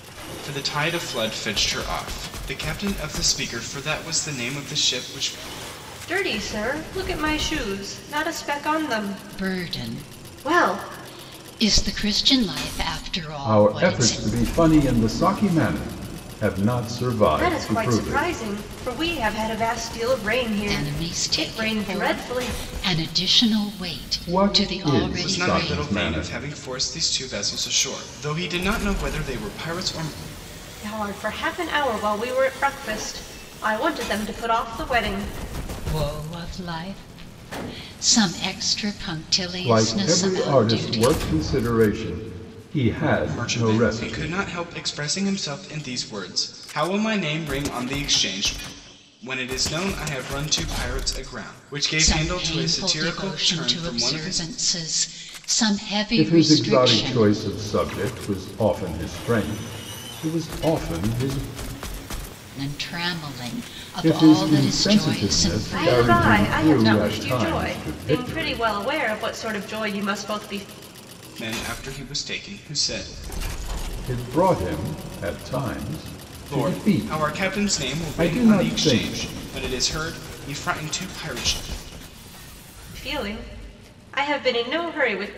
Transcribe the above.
For the tide of flood fetched her off. The captain of the Speaker, for that was the name of the ship which... Dirty, sir. Look at my shoes. Not a speck on them. Burden. Well... Is the Christian life, after all, our efforts to be funny in the Saki manner have not survived. That is quite surprising, for we have had a vast deal of rain here. Enemies take rain dreadfully. An additional weight to the already was not a little vain of having forced these two vessels ashore, though he did not know whether they were pirates or... Hard for half an hour while we were at breakfast. I wanted them to put off the wedding. Woe of life. Some extra punctiliousness about duty. Like every artist's work consideration, he had no recipe. He could not help expressing himself in these words. How will my name ring on the exchange when it is known I have run 2 pirates aground? Which gave handle to a satirical turn from one of his... Some heavy if his exotic choice of subject was often his strength, it was often his... And trammeling of all that is joyous and free. I have not wished you joy, being pretty well aware of what sort of joy you must both be. Men after he was taken, who said, it brought him, at times, Lord, how our captain's name will ring on the exchange. When it is heard, he frightened 2 pirates. Feeling, I have been in no hurry with...